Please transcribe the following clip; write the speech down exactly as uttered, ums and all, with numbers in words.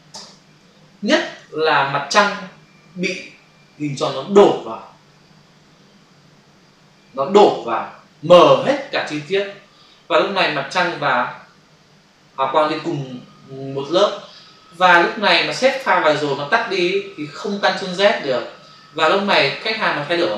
Nhất là mặt trăng bị hình tròn nó đổ vào, nó đổ vào mờ hết cả chi tiết, và lúc này mặt trăng và hào quang đi cùng một lớp, và lúc này mà xét pha vài rồi nó tắt đi thì không căn chân Z được, và lúc này khách hàng mà thay đổi